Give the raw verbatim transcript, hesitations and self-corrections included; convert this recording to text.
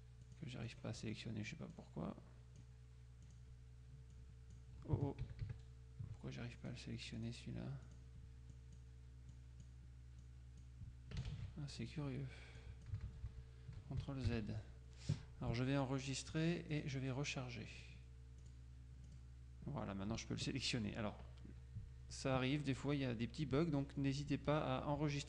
que j'arrive pas à sélectionner, je sais pas pourquoi. Oh oh, pourquoi j'arrive pas à le sélectionner celui-là? Ah, c'est curieux. contrôle Z. Alors je vais enregistrer et je vais recharger. Voilà, maintenant je peux le sélectionner. Alors ça arrive, des fois il y a des petits bugs, donc n'hésitez pas à enregistrer